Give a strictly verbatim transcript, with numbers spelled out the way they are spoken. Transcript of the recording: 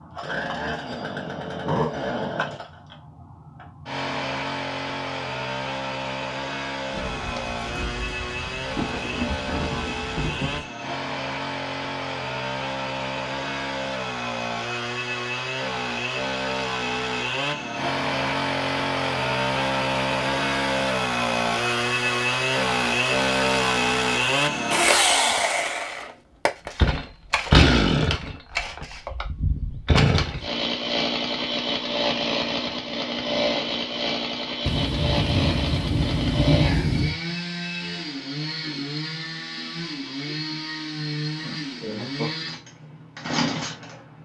(no speech)